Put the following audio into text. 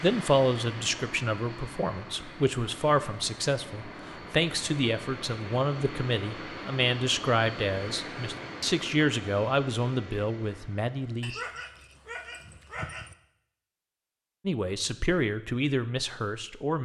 Then follows a description of her performance, which was far from successful, thanks to the efforts of one of the committee, a man described as, 6 years ago, I was on the bill with Maddie Lee. Anyway, superior to either Miss Hurst or